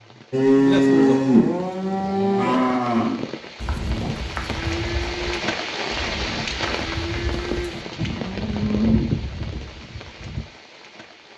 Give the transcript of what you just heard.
(no speech)